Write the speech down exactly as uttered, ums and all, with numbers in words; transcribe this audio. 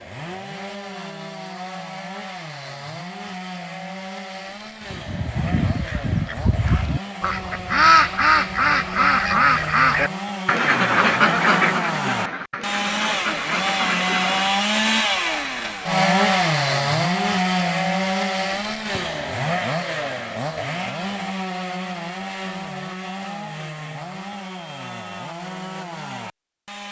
(no speech)